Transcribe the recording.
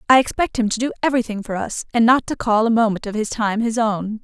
I expect him to do everything for us, and not to call a moment of his time his own.